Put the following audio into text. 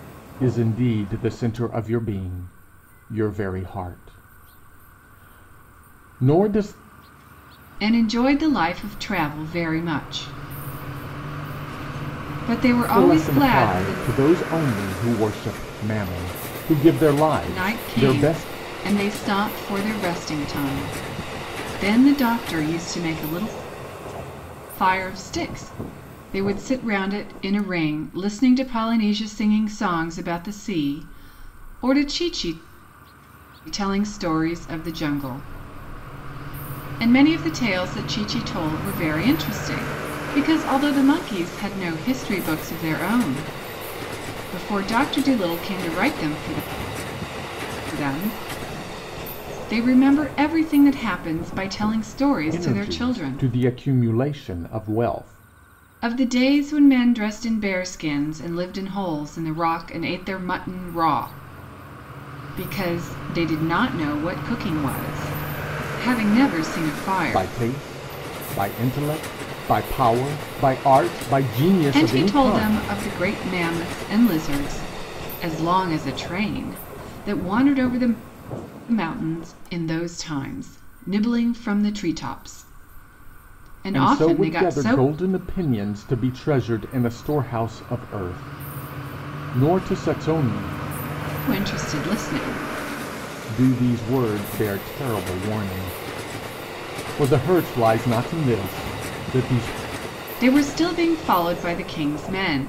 is indeed the center of your being, your very heart. Nor does and enjoyed the life of travel very much. But they were always glad to those only who worship Mammon, who give their lives, night came, their best, and they stopped for their resting time. Then the doctor used to make a little fire of sticks. They would sit round it in a ring, listening to Polynesia singing songs about the sea, or to Chi-Chi telling stories of the jungle. And many of the tales that Chi-Chi told were very interesting, because although the monkeys had no history books of their own, before Dr. Dolittle came to write them for them, they remember everything that happens by telling stories to their children. To the accumulation of wealth. Of the days when men dressed in bearskins and lived in holes in the rock and ate their mutton raw, because they did not know what cooking was, having never seen a fire. By taste, by intellect, by power, by art, by genius. And he told them of the great mammoths and lizards, as long as a train, that wandered over the mountains in those times, nibbling from the treetops. And often so they got golden opinions to be treasured in a storehouse of earth. Nor to such only who interested listening do these words bear terrible warning. For the hurt lies not in this, that these they were still being followed by the king's men,